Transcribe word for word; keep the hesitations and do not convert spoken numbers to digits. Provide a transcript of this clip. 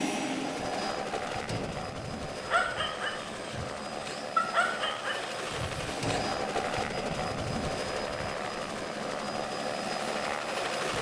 (no speech)